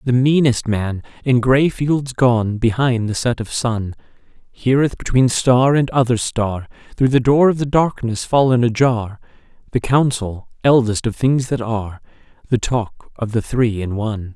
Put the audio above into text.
The meanest man, in grey fields gone, behind the set of sun, heareth between star and other star, through the door of the darkness fallen ajar, the counsel, eldest of things that are, the talk of the 3 in 1.